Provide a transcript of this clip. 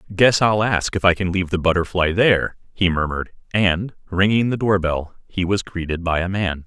"Guess I'll ask if I can leave the butterfly there," he murmured, and, ringing the doorbell, he was greeted by a man.